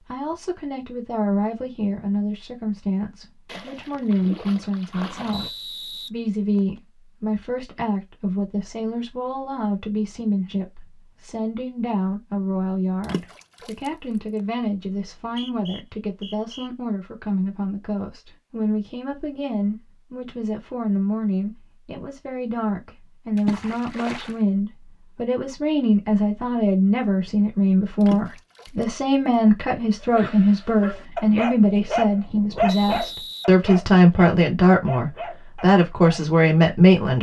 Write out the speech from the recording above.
I also connected with our arrival here another circumstance, which more nearly concerns himself, viz., my first act of what the sailors will allow to be seamanship, sending down a royal yard. The captain took advantage of this fine weather to get the vessel in order for coming upon the coast. When we came up again, which was at 4 a.m, it was very dark, and there was not much wind, but it was raining as I thought I had never seen it rain before. The same man cut his throat in his berth, and everybody said he was possessed. Served his time partly at Dartmoor. That, of course, is where he met Maitland.